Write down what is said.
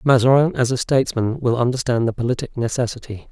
Mazarin, as a statesman, will understand the politic necessity